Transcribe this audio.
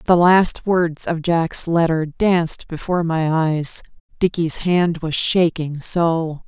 The last words of Jack's letter danced before my eyes. Dickie's hand was shaking so.